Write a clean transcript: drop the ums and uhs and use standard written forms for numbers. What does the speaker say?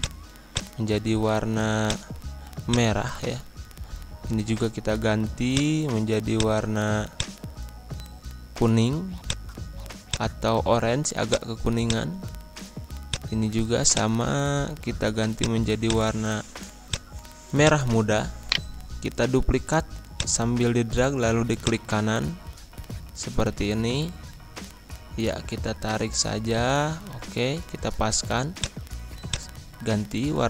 menjadi warna merah ya. Ini juga kita ganti menjadi warna kuning atau orange, agak kekuningan. Ini juga sama, kita ganti menjadi warna merah muda. Kita duplikat sambil di drag lalu diklik kanan seperti ini ya, kita tarik saja. Oke, kita paskan, ganti warna